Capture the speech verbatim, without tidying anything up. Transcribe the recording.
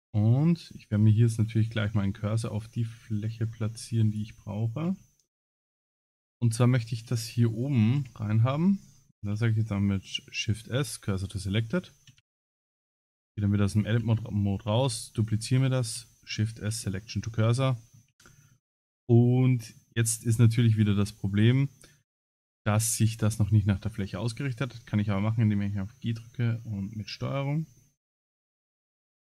Und ich werde mir hier jetzt natürlich gleich meinen Cursor auf die Fläche platzieren, die ich brauche. Und zwar möchte ich das hier oben rein haben. Da sage ich jetzt dann mit Shift S, Cursor to Selected. Gehe dann wieder aus dem Edit Mode raus, dupliziere mir das, Shift S, Selection to Cursor. Und jetzt ist natürlich wieder das Problem, dass sich das noch nicht nach der Fläche ausgerichtet hat. Das kann ich aber machen, indem ich auf G drücke und mit Steuerung.